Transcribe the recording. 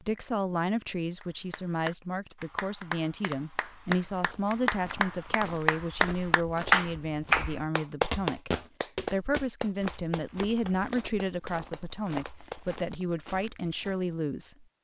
Dick saw a line of trees which he surmised marked the course of the Antietam, and he saw small detachments of cavalry which he knew were watching the advance of the Army of the Potomac. Their purpose convinced him that Lee had not retreated across the Potomac, but that he would fight and surely lose.